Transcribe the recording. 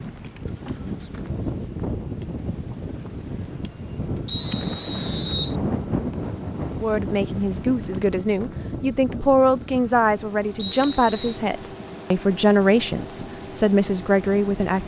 Word of making his goose as good as new, you'd think the poor old king's eyes were ready to jump out of his head. For generations, said Mrs. Greggory with an accent